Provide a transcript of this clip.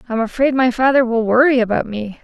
I'm afraid my father will worry about me.